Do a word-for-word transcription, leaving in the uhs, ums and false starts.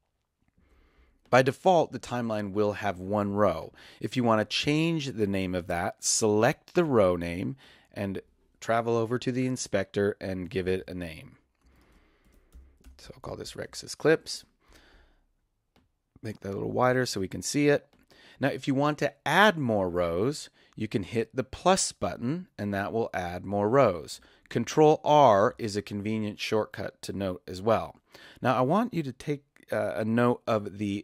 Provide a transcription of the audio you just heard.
By default, the timeline will have one row. If you want to change the name of that, select the row name and travel over to the inspector and give it a name. So I'll call this Rex's Clips. Make that a little wider so we can see it. Now, if you want to add more rows, you can hit the plus button and that will add more rows. Control R is a convenient shortcut to note as well. Now, I want you to take uh, a note of the